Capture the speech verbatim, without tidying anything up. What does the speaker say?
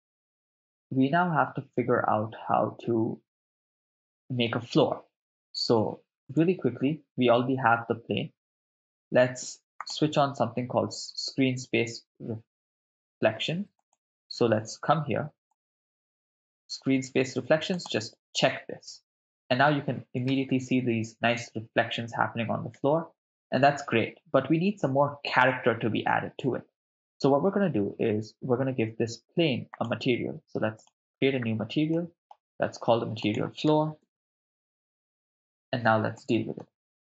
we now have to figure out how to make a floor. So really quickly, we already have the plane. Let's switch on something called screen space reflection. So let's come here, screen space reflections, just check this. And now you can immediately see these nice reflections happening on the floor. And that's great, but we need some more character to be added to it. So what we're going to do is we're going to give this plane a material. So let's create a new material. Let's call the material floor. And now let's deal with it.